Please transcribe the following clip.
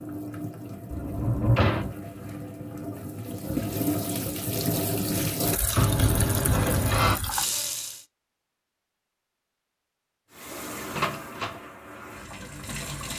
(no speech)